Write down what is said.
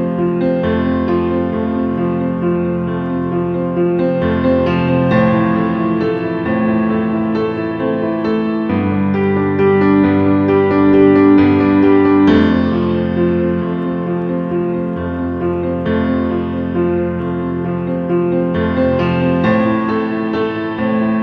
(no speech)